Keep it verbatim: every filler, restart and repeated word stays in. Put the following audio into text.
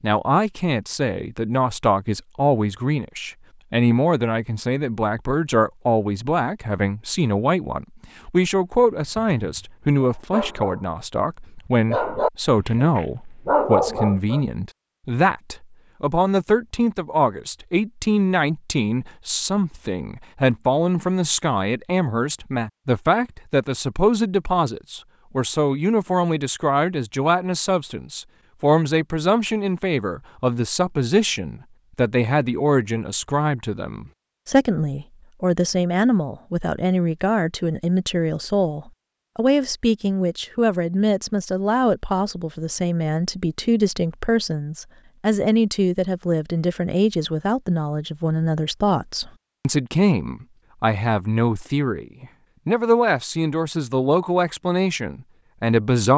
Now, I can't say that nostoc is always greenish, any more than I can say that blackbirds are always black, having seen a white one. We shall quote a scientist who knew a flesh-colored nostoc, when, so to know, what's convenient. That, upon the thirteenth of August, eighteen nineteen, something had fallen from the sky at Amherst, Mass. The fact that the supposed deposits were so uniformly described as gelatinous substance forms a presumption in favor of the supposition that they had the origin ascribed to them. Secondly, or the same animal, without any regard to an immaterial soul. A way of speaking which whoever admits must allow it possible for the same man to be two distinct persons, as any two that have lived in different ages without the knowledge of one another's thoughts. Whence it came, I have no theory. Nevertheless, he endorses the local explanation, and a bizarre